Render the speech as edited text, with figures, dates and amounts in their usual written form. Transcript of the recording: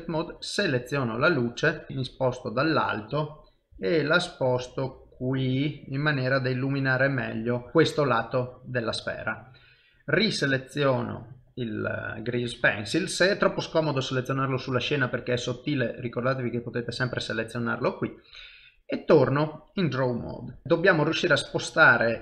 mode seleziono la luce, mi sposto dall'alto e la sposto qui in maniera da illuminare meglio questo lato della sfera. Riseleziono il Grease Pencil. Se è troppo scomodo selezionarlo sulla scena perché è sottile, ricordatevi che potete sempre selezionarlo qui, e torno in Draw Mode. Dobbiamo riuscire a spostare